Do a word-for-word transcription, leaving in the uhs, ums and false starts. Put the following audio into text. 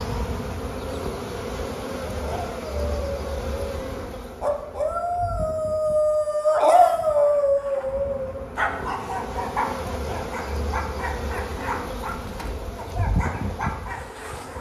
(no speech)